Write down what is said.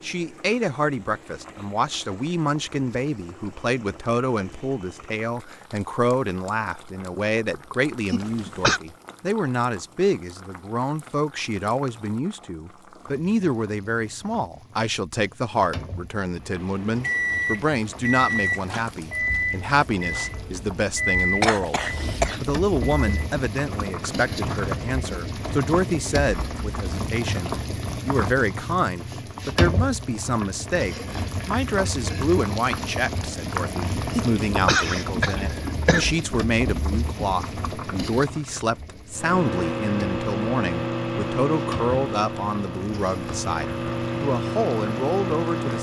She ate a hearty breakfast and watched a wee munchkin baby who played with Toto and pulled his tail and crowed and laughed in a way that greatly amused Dorothy. They were not as big as the grown folks she had always been used to, but neither were they very small. "I shall take the heart," returned the Tin Woodman, "for brains do not make one happy, and happiness is the best thing in the world." But the little woman evidently expected her to answer, so Dorothy said with hesitation, "You are very kind, but there must be some mistake." "My dress is blue and white check," said Dorothy, smoothing out the wrinkles in it. The sheets were made of blue cloth, and Dorothy slept soundly in them till morning, with Toto curled up on the blue rug beside her. Through a hole and rolled over to the